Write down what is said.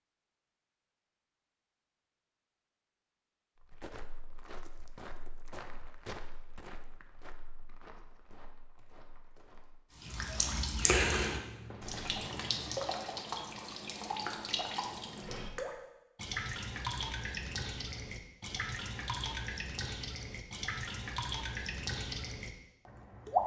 (no speech)